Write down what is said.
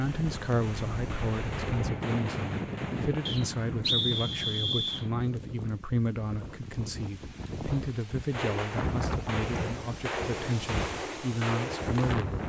Anthony's car was a high-powered, expensive limousine, fitted inside with every luxury of which the mind of even a prima donna could conceive, painted a vivid yellow that must have made it an object of attention even on its familiar road.